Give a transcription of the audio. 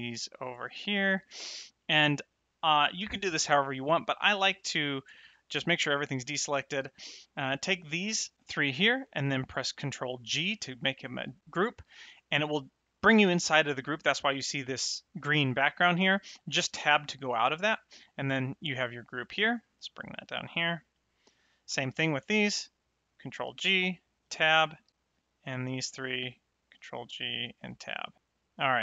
these over here. And you can do this however you want, but I like to just make sure everything's deselected. Take these 3 here and then press Control G to make them a group, and it will bring you inside of the group. That's why you see this green background here. Just tab to go out of that, and then you have your group here. Let's bring that down here. Same thing with these. Control G, tab, and these 3, Control G and tab. All right.